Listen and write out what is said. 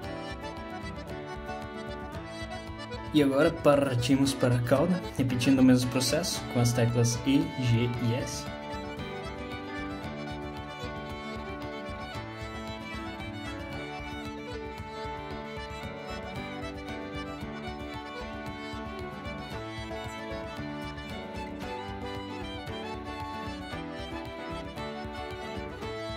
E agora partimos para a cauda, repetindo o mesmo processo com as teclas E, G e S.